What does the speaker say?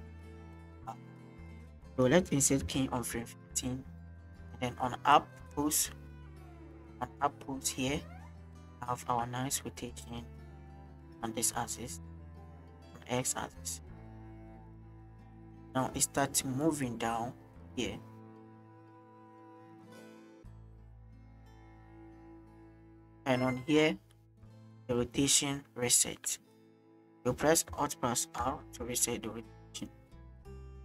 So let's insert pin on frame 15, and then on up pose here, I have our nice rotation on this axis, on X axis. Now it starts moving down here. And on here, the rotation reset. You press Alt+R to reset the rotation.